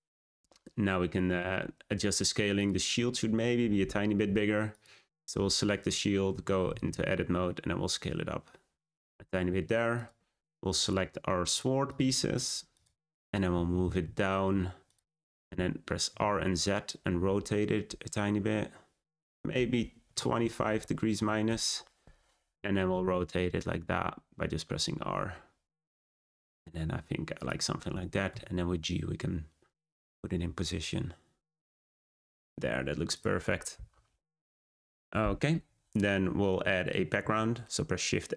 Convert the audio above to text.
Now we can adjust the scaling. The shield should maybe be a tiny bit bigger. So we'll select the shield, go into edit mode, and then we'll scale it up a tiny bit there. We'll select our sword pieces, and then we'll move it down, and then press R and Z and rotate it a tiny bit, maybe 25 degrees minus. And then we'll rotate it like that by just pressing R. And then I think I like something like that. And then with G, we can put it in position. There, that looks perfect. Okay, then we'll add a background. So press Shift